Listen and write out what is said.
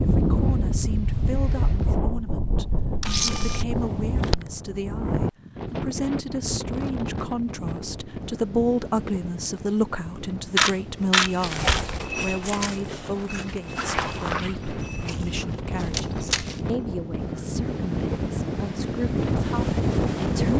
Every corner seemed filled up with ornament until it became a weariness to the eye, and presented a strange contrast to the bald ugliness of the look out into the great mill yard, where wide folding gates were open for the admission of carriages. Maybe a way to circumvent this unscrupulous hobby, and turn